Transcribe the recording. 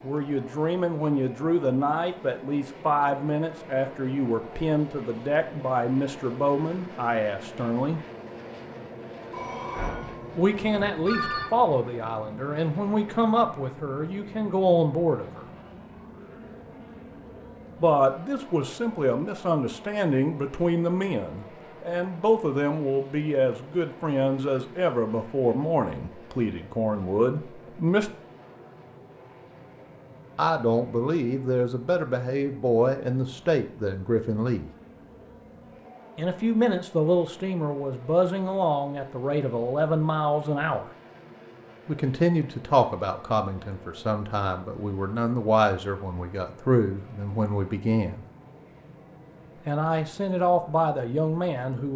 Were you dreaming when you drew the knife at least 5 minutes after you were pinned to the deck by Mr. Bowman? I asked sternly. We can at least follow the Islander, and when we come up with her, you can go on board of her. But this was simply a misunderstanding between the men, and both of them will be as good friends as ever before morning, pleaded Cornwood. I don't believe there's a better behaved boy in the state than Griffin Lee. In a few minutes, the little steamer was buzzing along at the rate of 11 miles an hour. We continued to talk about Cobington for some time, but we were none the wiser when we got through than when we began. And I sent it off by the young man who